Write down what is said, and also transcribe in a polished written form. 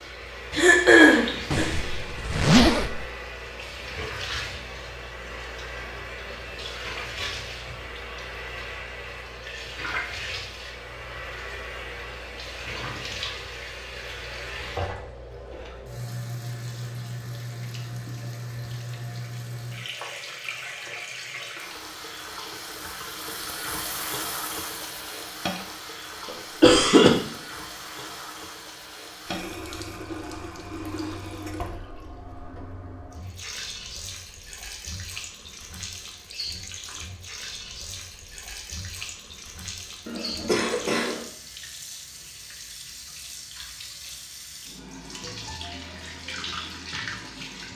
(no speech)